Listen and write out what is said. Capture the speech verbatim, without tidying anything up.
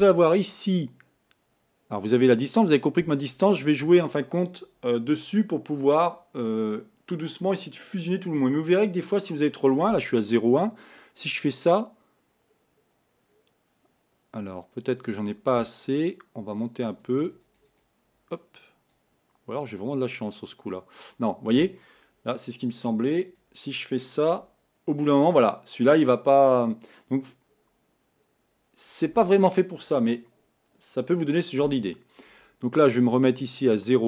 vais avoir ici, alors vous avez la distance, vous avez compris que ma distance, je vais jouer en fin de compte euh, dessus pour pouvoir euh, tout doucement essayer de fusionner tout le monde. Mais vous verrez que des fois, si vous allez trop loin, là je suis à zéro virgule un, si je fais ça, alors peut-être que j'en ai pas assez, on va monter un peu, hop, ou alors j'ai vraiment de la chance sur ce coup-là. Non, vous voyez, là c'est ce qui me semblait, si je fais ça, au bout d'un moment, voilà, celui-là il va pas, donc c'est pas vraiment fait pour ça, mais ça peut vous donner ce genre d'idée. Donc là je vais me remettre ici à zéro